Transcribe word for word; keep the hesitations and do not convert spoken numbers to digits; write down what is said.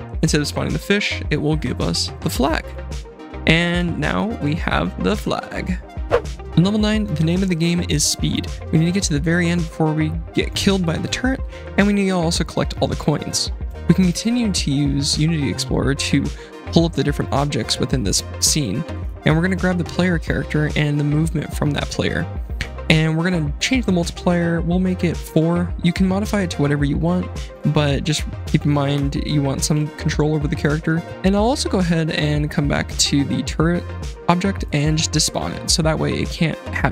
Instead of spawning the fish, it will give us the flag. And now we have the flag. In level nine, the name of the game is speed. We need to get to the very end before we get killed by the turret, and we need to also collect all the coins. We can continue to use Unity Explorer to pull up the different objects within this scene, and we're going to grab the player character and the movement from that player. And we're going to change the multiplier. We'll make it four. You can modify it to whatever you want, but just keep in mind you want some control over the character. And I'll also go ahead and come back to the turret object and just despawn it, so that way it can't have